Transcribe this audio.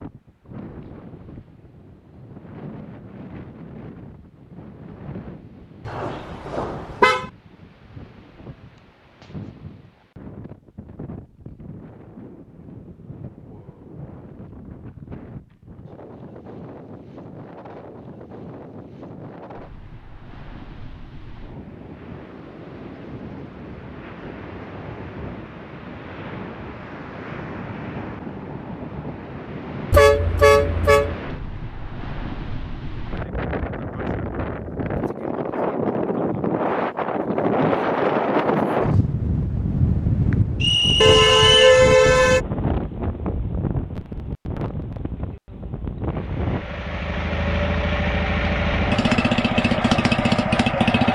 (no speech)